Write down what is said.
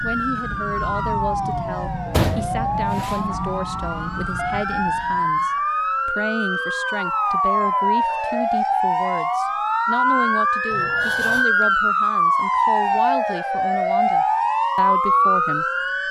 When he had heard all there was to tell, he sat down upon his doorstone with his head in his hands, praying for strength to bear a grief too deep for words. Not knowing what to do, he could only rub her hands and call wildly for Onawandah, bowed before him.